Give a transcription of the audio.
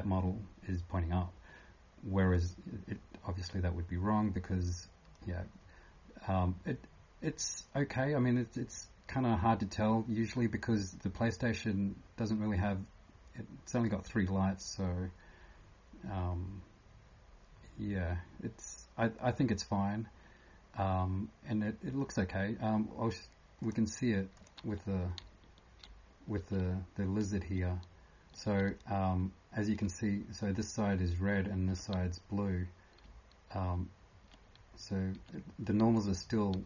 model is pointing out. Whereas obviously that would be wrong because, it's okay. I mean, it's kind of hard to tell usually because the PlayStation doesn't really have, it's only got 3 lights, so I think it's fine, and it looks okay. We can see it with the lizard here. So as you can see, so this side is red and this side's blue. So the normals are still